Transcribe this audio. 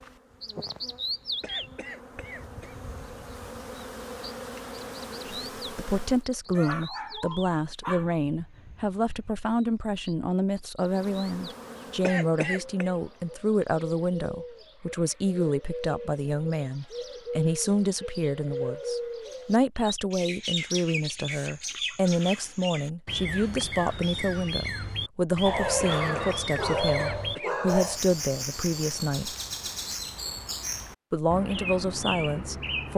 The portentous gloom, the blast, the rain, have left a profound impression on the myths of every land. Jane wrote a hasty note and threw it out of the window, which was eagerly picked up by the young man, and he soon disappeared in the woods. Night passed away in dreariness to her, and the next morning she viewed the spot beneath her window, with the hope of seeing the footsteps of him who had stood there the previous night. With long intervals of silence,